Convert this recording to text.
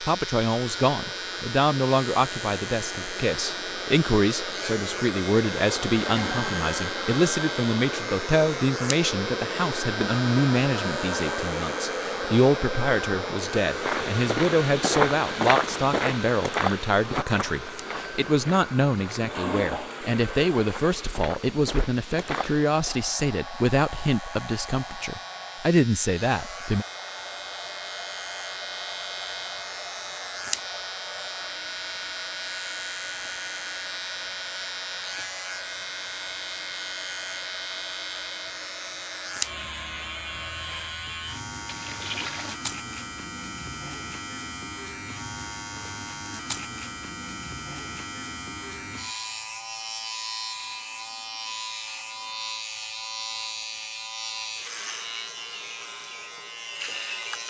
Papa Troyon was gone. Madame no longer occupied the desk of the caisse. Inquiries, so discreetly worded as to be uncompromising, elicited from the maitre d'hôtel the information that the house had been under new management these 18 months. The old proprietor was dead, and his widow had sold out, lock, stock, and barrel, and retired to the country. It was not known exactly where, and if they were the first to fall, it was with an effect of curiosity sated, without hint of discomfiture. I didn't say that.